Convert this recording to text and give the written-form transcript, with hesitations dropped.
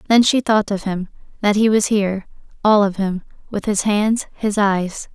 Then she thought of him, that he was here, all of him, with his hands, his eyes,